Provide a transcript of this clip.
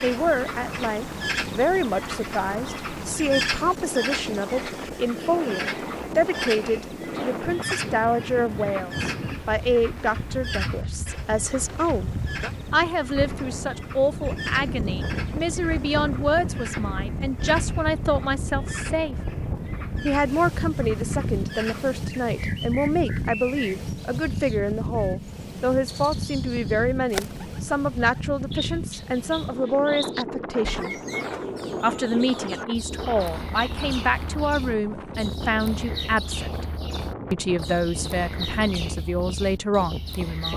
They were, at length, very much surprised to see a pompous edition of it in folio, dedicated to the Princess Dowager of Wales, by a Dr. Douglas, as his own. I have lived through such awful agony. Misery beyond words was mine, and just when I thought myself safe. He had more company the second than the first night, and will make, I believe, a good figure in the whole, though his faults seem to be very many, some of natural deficience, and some of laborious affectation. After the meeting at East Hall, I came back to our room and found you absent. Beauty of those fair companions of yours later on, he remarked.